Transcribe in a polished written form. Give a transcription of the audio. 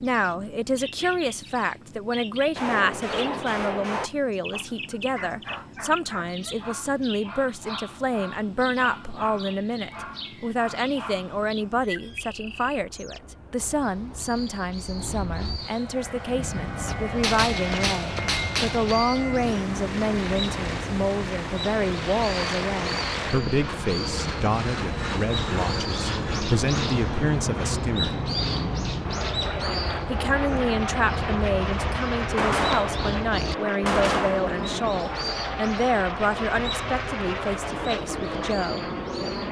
Now, it is a curious fact that when a great mass of inflammable material is heaped together, sometimes it will suddenly burst into flame and burn up all in a minute, without anything or anybody setting fire to it. The sun, sometimes in summer, enters the casements with reviving ray, but the long rains of many winters molder the very walls away. Her big face, dotted with red blotches, presented the appearance of a skimmer. He cunningly entrapped the maid into coming to his house one night wearing both veil and shawl, and there brought her unexpectedly face to face with Joe.